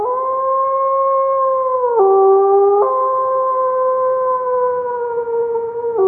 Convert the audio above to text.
(no speech)